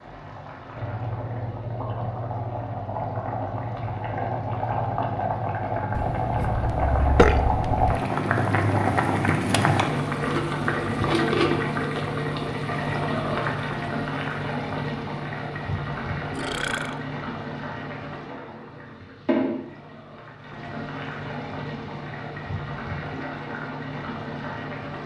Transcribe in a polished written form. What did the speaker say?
(no speech)